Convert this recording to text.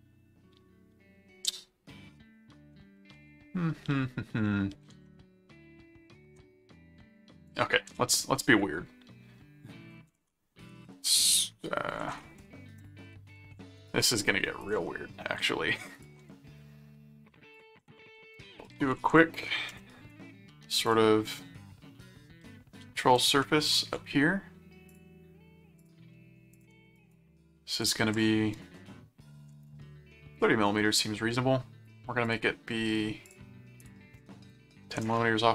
Okay, let's be weird. This is gonna get real weird, actually. Do a quick sort of control surface up here. This is gonna be 30 millimeters, seems reasonable. We're gonna make it be 10 millimeters off